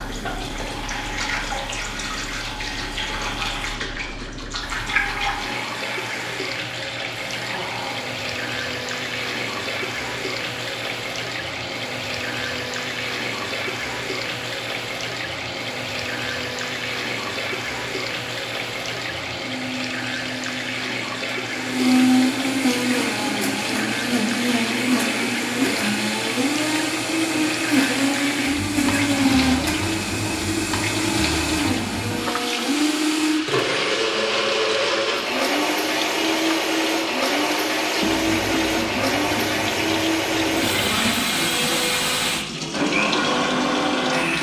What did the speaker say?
(no speech)